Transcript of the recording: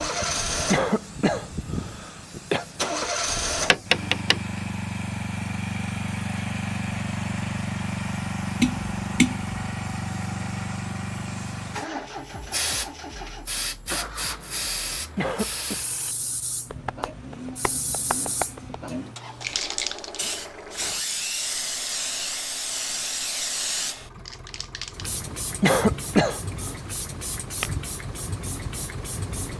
(no speech)